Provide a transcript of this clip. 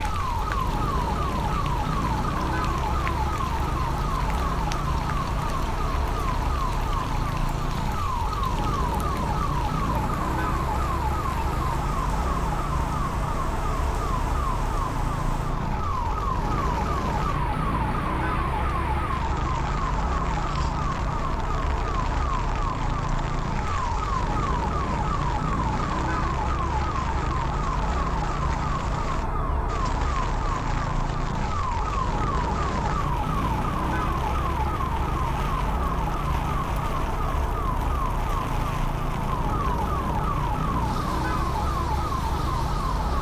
(no speech)